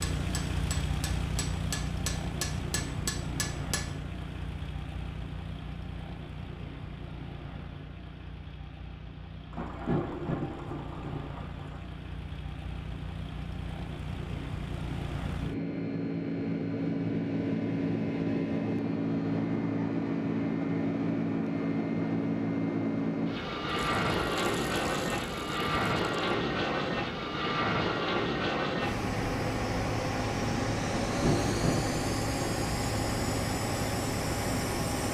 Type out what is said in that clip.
(no speech)